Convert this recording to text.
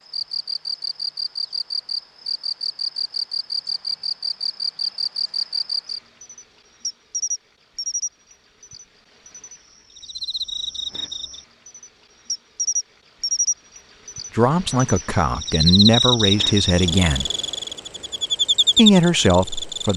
Drops like a cock and never raised his head again, looking at herself